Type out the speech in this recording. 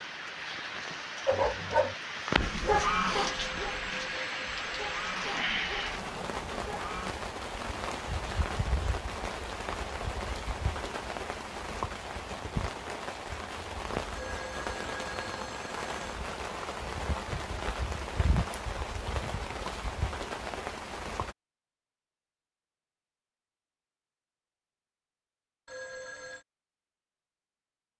(no speech)